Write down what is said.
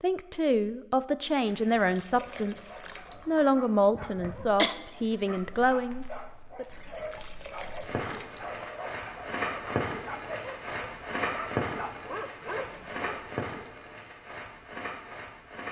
Think too of the change in their own substance, no longer molten and soft, heaving and glowing, but